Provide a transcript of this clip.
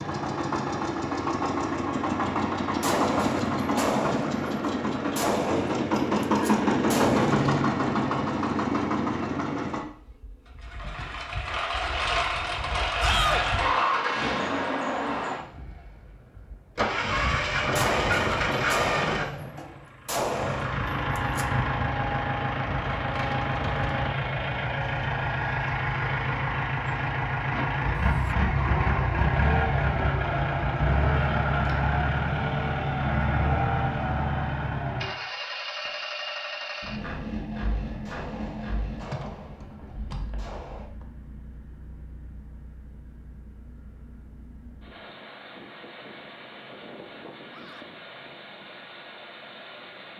(no speech)